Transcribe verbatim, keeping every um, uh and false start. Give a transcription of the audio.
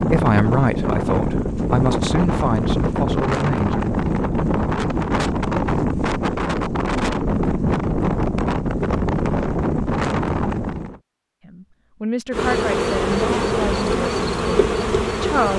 If I am right, I thought, I must soon find some fossil remains. When Mister Cartwright said, "Charles,